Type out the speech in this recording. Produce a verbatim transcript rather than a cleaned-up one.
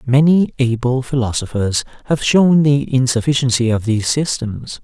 Many able philosophers have shown the insufficiency of these systems.